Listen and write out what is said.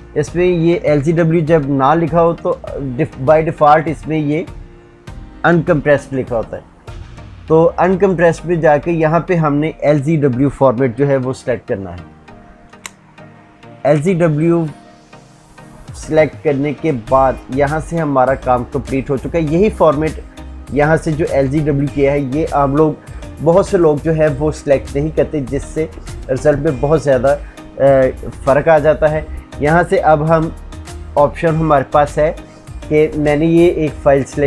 इसमें ये LCW जब ना लिखा हो तो बाय डिफ़ॉल्ट इसमें ये अनकम्प्रेस्ड लिखा होता है। तो अनकम्प्रेस्ड में जाके यहाँ पे हमने LCW फॉर्मेट जो है वो सिलेक्ट करना है। LCW सिलेक्ट करने के बाद यहाँ से हमारा काम कंप्लीट हो चुका है। यही फॉर्मेट यहाँ से जो LCW किया है ये आप लोग बहुत से लोग जो है वो सिलेक्ट नहीं करते, जिससे रिज़ल्ट में बहुत ज़्यादा फ़र्क आ जाता है। यहाँ से अब हम ऑप्शन हमारे पास है कि मैंने ये एक फ़ाइल